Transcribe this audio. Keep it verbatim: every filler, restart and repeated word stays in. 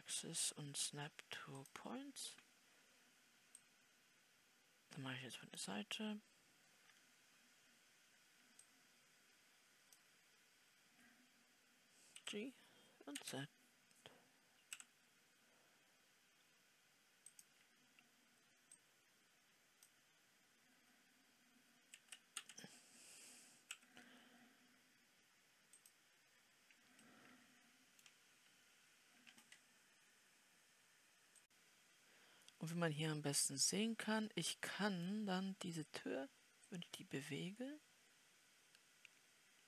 Axis und Snap to Points. Dann mache ich jetzt von der Seite. G und Z. Und wie man hier am besten sehen kann, ich kann dann diese Tür, wenn ich die bewege,